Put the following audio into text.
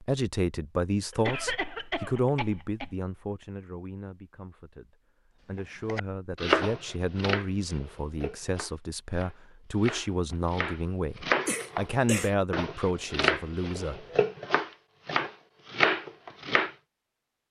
Agitated by these thoughts, he could only bid the unfortunate Rowena be comforted, and assure her that as yet she had no reason for the excess of despair to which she was now giving way. I can bear the reproaches of a loser,